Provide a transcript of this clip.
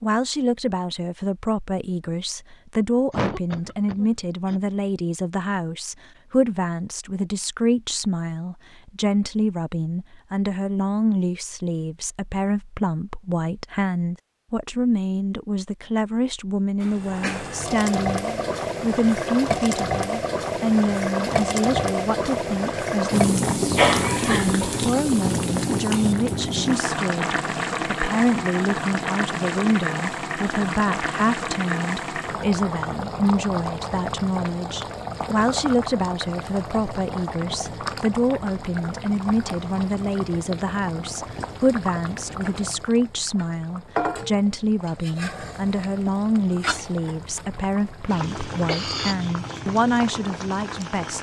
While she looked about her for the proper egress, the door opened and admitted one of the ladies of the house, who advanced with a discreet smile, gently rubbing, under her long loose sleeves, a pair of plump white hands. What remained was the cleverest woman in the world, standing there, within a few feet of her, and knowing as little what to think as the Muse. And for a moment during which she stood, apparently looking out of the window, with her back half-turned, Isabel enjoyed that knowledge. While she looked about her for the proper egress, the door opened and admitted one of the ladies of the house, who advanced with a discreet smile, gently rubbing, under her long loose sleeves, a pair of plump white hands. The one I should have liked best